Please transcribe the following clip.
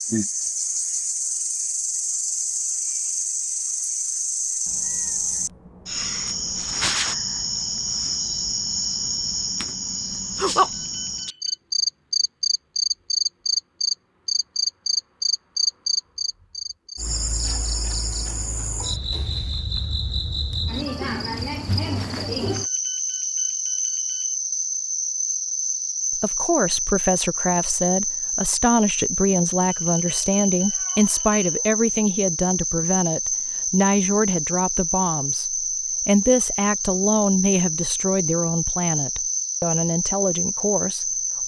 응. Of course, Professor Kraft said, astonished at Brienne's lack of understanding. In spite of everything he had done to prevent it, Nyjord had dropped the bombs, and this act alone may have destroyed their own planet. On an intelligent course,